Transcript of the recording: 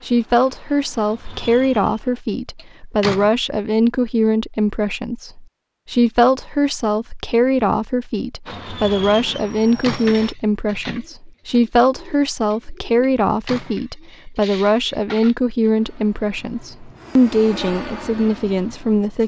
She felt herself carried off her feet by the rush of incoherent impressions. She felt herself carried off her feet by the rush of incoherent impressions. She felt herself carried off her feet by the rush of incoherent impressions, engaging its significance from the thick